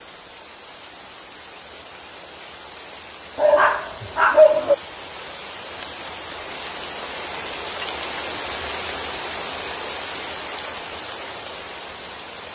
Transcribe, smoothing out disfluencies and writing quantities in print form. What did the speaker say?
(no speech)